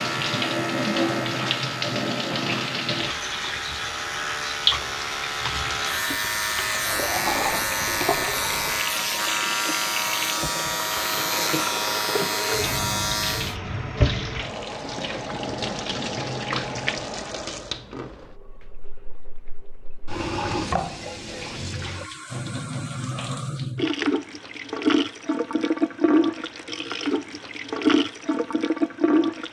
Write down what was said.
(no speech)